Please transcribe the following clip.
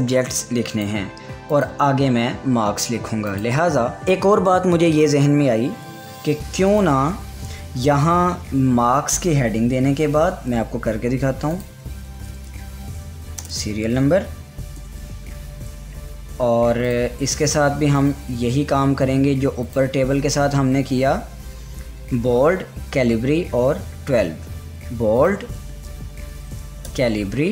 Subjects लिखने हैं और आगे मैं मार्क्स लिखूँगा। लिहाजा एक और बात मुझे ये जहन में आई कि क्यों ना यहाँ मार्क्स की हेडिंग देने के बाद मैं आपको करके दिखाता हूँ, सीरियल नंबर, और इसके साथ भी हम यही काम करेंगे जो ऊपर टेबल के साथ हमने किया, बोल्ड, कैलिब्री और 12, बोल्ड, कैलिब्री